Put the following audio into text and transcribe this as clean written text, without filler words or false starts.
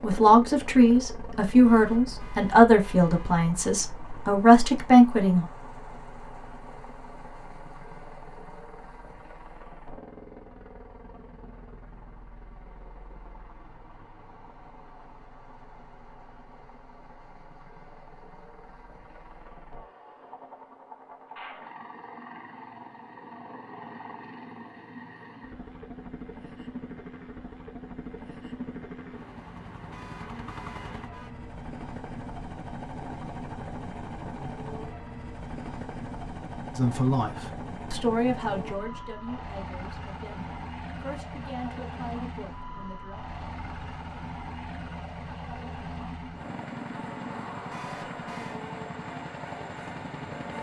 With logs of trees, a few hurdles, and other field appliances, a rustic banqueting hall. Them for life. Story of how George W. Eggers of Denver first began to apply the book when the director.